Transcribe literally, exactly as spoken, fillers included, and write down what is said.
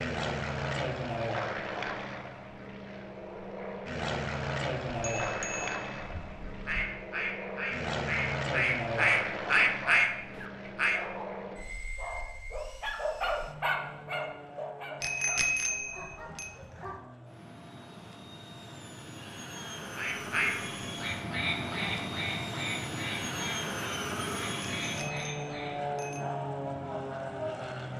(no speech)